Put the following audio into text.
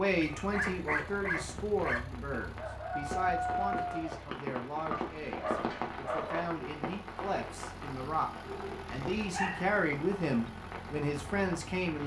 weigh 20 or 30 score birds, besides quantities of their large eggs, which were found in deep clefts in the rock. And these he carried with him when his friends came in